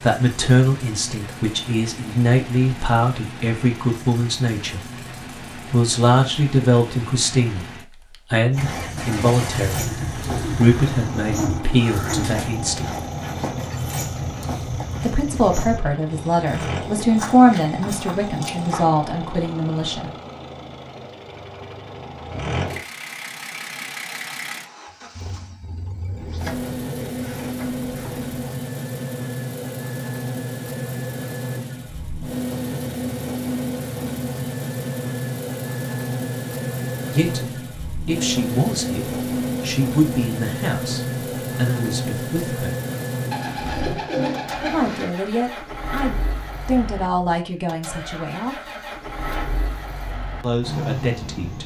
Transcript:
that maternal instinct which is innately part of every good woman's nature was largely developed in Christina, and, involuntarily, Rupert had made an appeal to that instinct. The principal purport of his letter was to inform them that Mr. Wickham had resolved on quitting the militia. Yet, if she was here, she would be in the house, and Elizabeth with her. My dear Lydia, I don't at all like your going such a way off. Disclose her identity